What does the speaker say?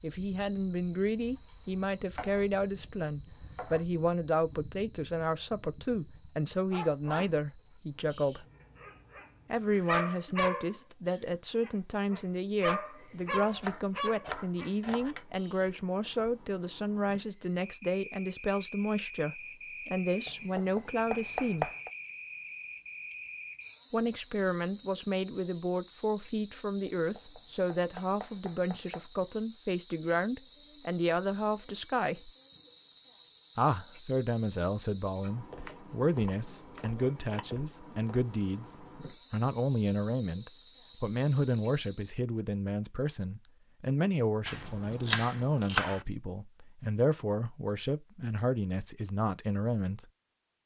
If he hadn't been greedy, he might have carried out his plan. But he wanted our potatoes and our supper too, and so he got neither, he chuckled. Everyone has noticed that at certain times in the year, the grass becomes wet in the evening and grows more so till the sun rises the next day and dispels the moisture, and this when no cloud is seen. One experiment was made with a board 4 feet from the earth, so that half of the bunches of cotton faced the ground and the other half the sky. Ah, fair damoiselle, said Balin, worthiness and good tatches and good deeds are not only in a raiment, but manhood and worship is hid within man's person, and many a worshipful knight is not known unto all people, and therefore worship and hardiness is not in a raiment.